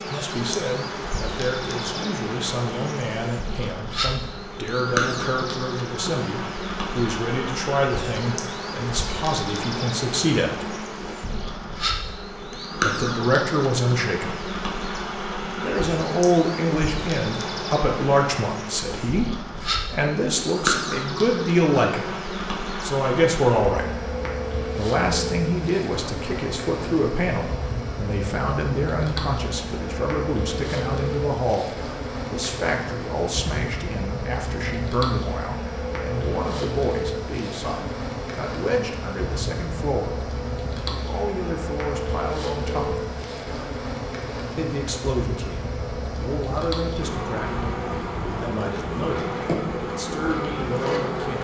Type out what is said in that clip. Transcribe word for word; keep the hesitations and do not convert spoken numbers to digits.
It must be said that there is usually some young man at camp, some daredevil character of the vicinity, who is ready to try the thing and is positive he can succeed at it. But the director was unshaken. "There is an old English inn up at Larchmont," said he, "and this looks a good deal like it. So I guess we're all right." The last thing he did was to kick his foot through a panel, and they found him there unconscious with his rubber boot sticking out into the hall, his factory all smashed in after she burned a while, and one of the boys, Dave saw him, got wedged under the second floor. All the other floors piled on top of it. Then the explosion came. A whole lot of them just cracked. I might have noted. It stirred me more than